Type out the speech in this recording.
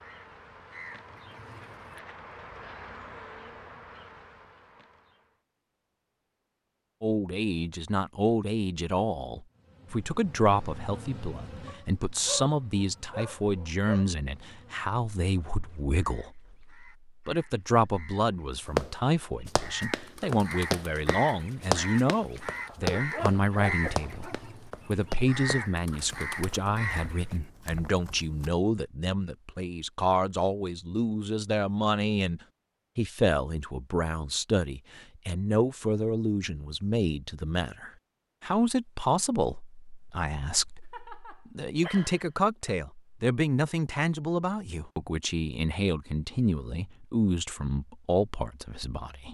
Old age is not old age at all. If we took a drop of healthy blood and put some of these typhoid germs in it, how they would wiggle. But if the drop of blood was from a typhoid patient, they won't wiggle very long, as you know. There, on my writing table, were the pages of manuscript which I had written. And don't you know that them that plays cards always loses their money, and... He fell into a brown study, and no further allusion was made to the matter. "How is it possible?" I asked. "You can take a cocktail, there being nothing tangible about you," which he inhaled continually, oozed from all parts of his body.